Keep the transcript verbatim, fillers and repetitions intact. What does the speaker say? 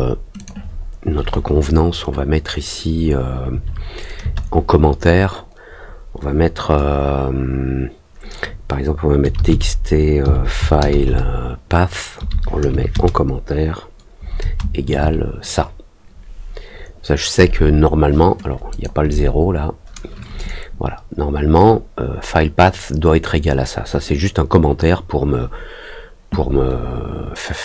euh, notre convenance, on va mettre ici euh, en commentaire, on va mettre euh, par exemple on va mettre txt euh, file euh, path, on le met en commentaire égale euh, ça. Ça je sais que normalement, alors il n'y a pas le zéro là, voilà, normalement euh, file path doit être égal à ça. Ça c'est juste un commentaire pour me pour me